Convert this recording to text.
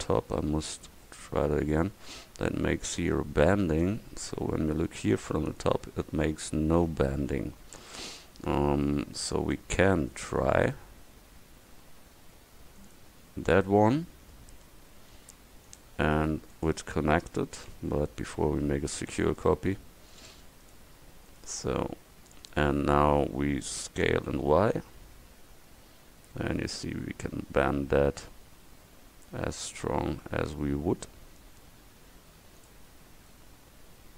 top. I must try that again. That makes 0 bending. So when we look here from the top, it makes no bending. So we can try that one and with connected, but before we make a secure copy. So, and now we scale in Y, and you see we can bend that as strong as we would.